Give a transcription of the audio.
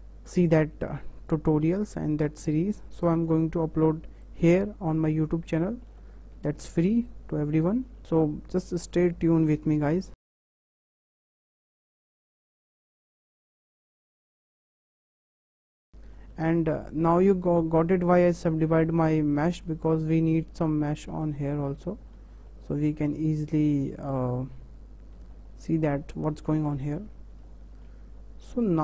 see that tutorials and that series. So I'm going to upload here on my YouTube channel. That's free to everyone, so just stay tuned with me, guys. And now you got it why I subdivide my mesh, because we need some mesh on here also, so we can easily see that what's going on here. So now